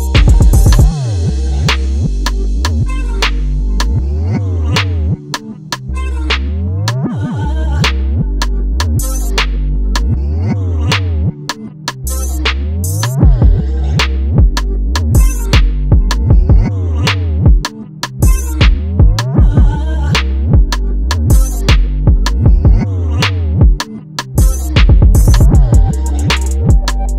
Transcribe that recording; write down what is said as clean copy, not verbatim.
(no speech)